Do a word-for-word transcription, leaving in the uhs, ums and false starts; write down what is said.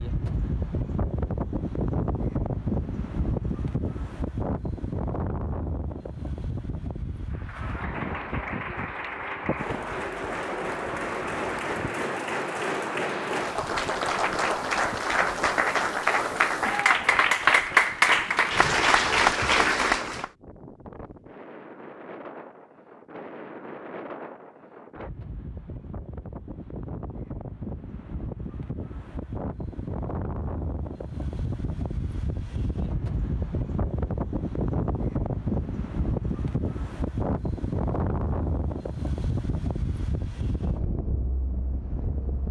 (no speech)